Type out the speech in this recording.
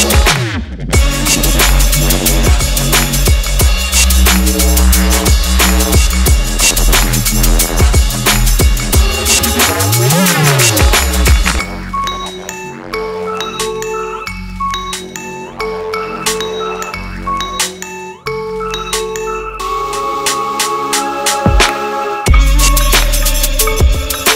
(no speech)